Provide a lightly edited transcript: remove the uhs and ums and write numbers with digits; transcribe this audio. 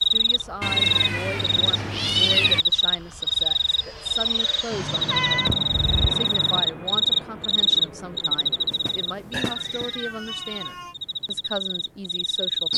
Studious eyes void of warmth, void of the shyness of sex, that suddenly closed on her, signified a want of comprehension of some kind. It might be hostility of understanding. His cousin's easy social